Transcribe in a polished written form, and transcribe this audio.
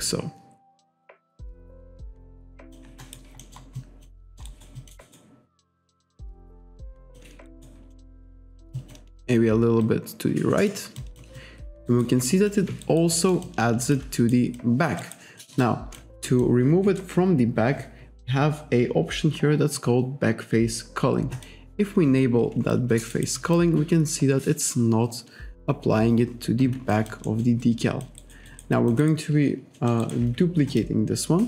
So. Maybe a little bit to the right. And we can see that it also adds it to the back. Now, to remove it from the back, we have an option here that's called backface culling. If we enable that backface culling, we can see that it's not applying it to the back of the decal. Now we're going to be duplicating this one.